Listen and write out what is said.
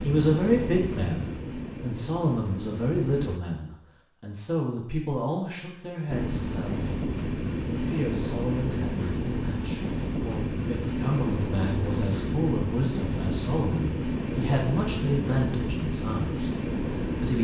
He was a very big man, and Solomon was a very little man, and so the people all shook their heads sadly, in fear Solomon had met his match. For if the Cumberland man was as full of wisdom as Solomon, he had much the advantage in size.